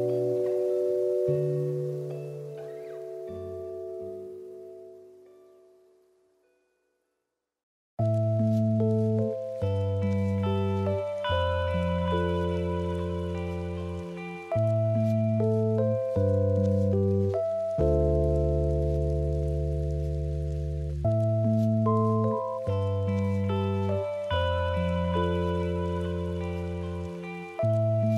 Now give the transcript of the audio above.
(no speech)